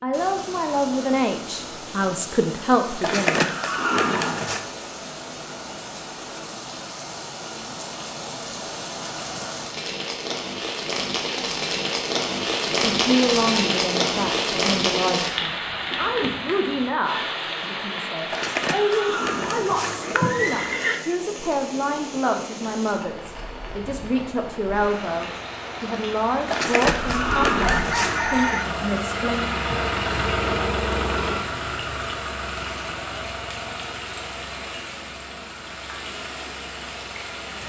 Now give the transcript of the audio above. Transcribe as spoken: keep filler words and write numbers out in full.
I love my love with an H. Alice couldn't help beginning. She flew along again back behind the large car. I'm good enough, the King said. Only I'm not strong enough. Here's a pair of lined gloves of my mother's. They just reach up to your elbow. He had a large, broad-brimmed hat, pink and resplendent.